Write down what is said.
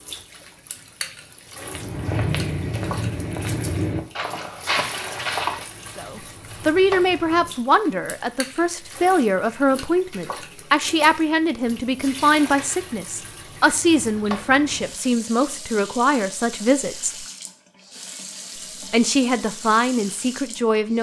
The reader may perhaps wonder at the first failure of her appointment, as she apprehended him to be confined by sickness, a season when friendship seems most to require such visits. And she had the fine and secret joy of knowing